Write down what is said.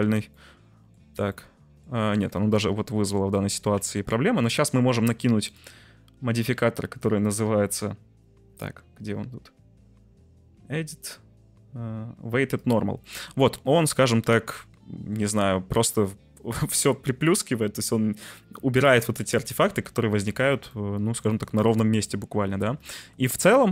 Так, нет, оно даже вот вызвало в данной ситуации проблемы. Но сейчас мы можем накинуть модификатор, который называется... Так, где он тут? Edit. Weighted normal. Вот, он, скажем так, не знаю, просто все приплюскивает, то есть он убирает вот эти артефакты, которые возникают, ну, скажем так, на ровном месте буквально, да. И в целом